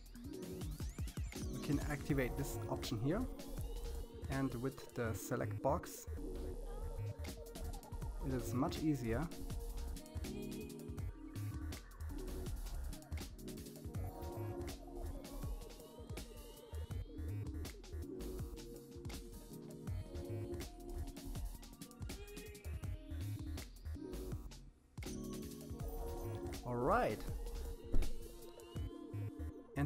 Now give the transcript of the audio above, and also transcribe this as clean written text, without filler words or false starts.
We can activate this option here, and with the select box it is much easier Alright,